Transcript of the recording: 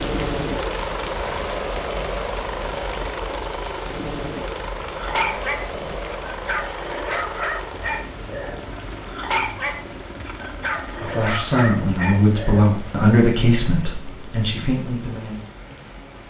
Flashed silently on the woods below, under the casement, and she faintly demanded,